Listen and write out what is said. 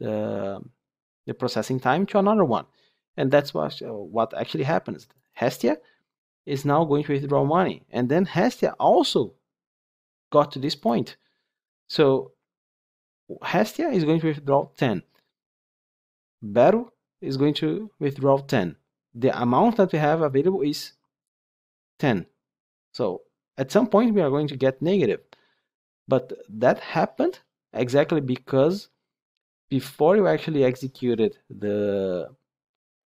the processing time to another one. And that's what actually happens. Hestia is now going to withdraw money, and then Hestia also got to this point. So Hestia is going to withdraw 10. Beru is going to withdraw 10. The amount that we have available is 10. So at some point we are going to get negative. But that happened exactly because before you actually executed the